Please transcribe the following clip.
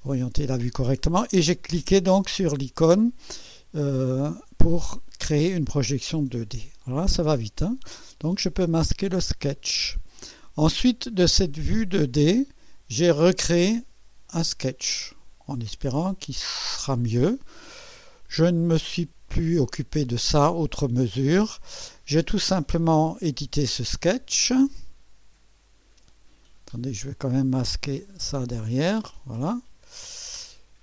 orienter la vue correctement. Et j'ai cliqué donc sur l'icône pour créer une projection 2D. Alors là, ça va vite, hein. Donc je peux masquer le sketch. Ensuite de cette vue 2D, j'ai recréé un sketch en espérant qu'il sera mieux. Je ne me suis plus occupé de ça outre mesure. J'ai tout simplement édité ce sketch. Attendez, je vais quand même masquer ça derrière. Voilà.